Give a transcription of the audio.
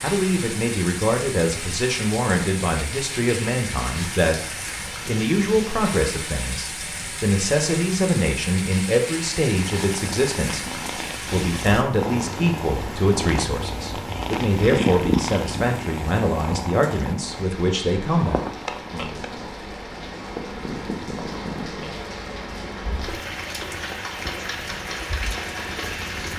I believe it may be regarded as a position warranted by the history of mankind that, in the usual progress of things, the necessities of a nation in every stage of its existence will be found at least equal to its resources. It may therefore be satisfactory to analyze the arguments with which they combat.